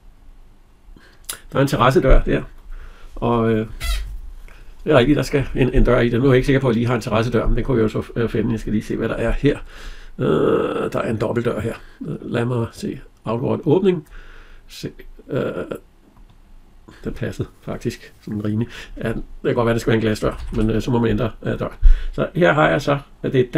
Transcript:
Der er en terrassedør der, og det er rigtigt, der skal en dør i det. Nu er jeg ikke sikker på, at jeg lige har en terrassedør, men det kunne jeg jo så finde. Jeg skal lige se, hvad der er her. Der er en dobbeltdør her. Lad mig se. Outward åbning. Se. Den passede faktisk sådan rimelig. Ja, det kan godt være, at det skal være en glasdør, men så må man ændre døren. Så her har jeg så, at den